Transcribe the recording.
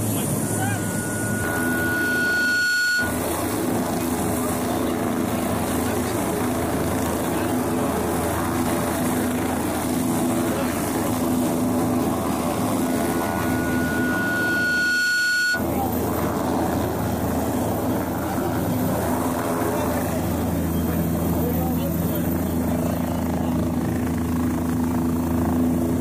(no speech)